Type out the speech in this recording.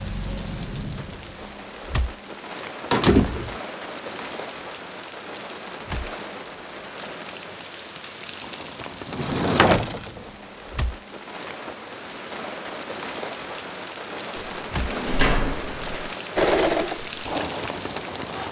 (no speech)